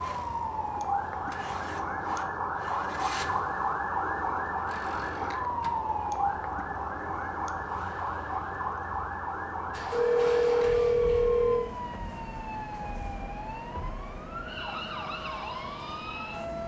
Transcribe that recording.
(no speech)